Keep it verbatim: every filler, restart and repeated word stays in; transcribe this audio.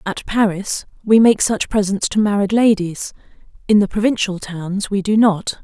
At Paris, we make such presents to married ladies. In the provincial towns we do not.